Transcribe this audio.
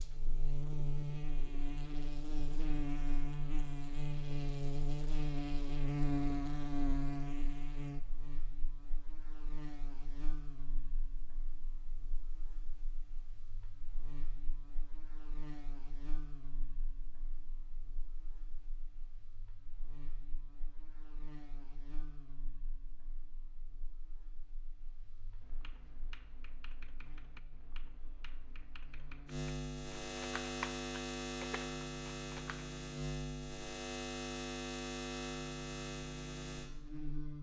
(no speech)